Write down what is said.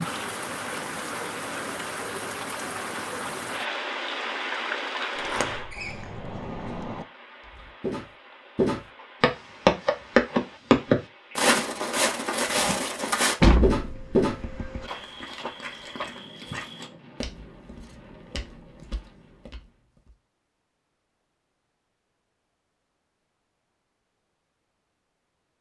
(no speech)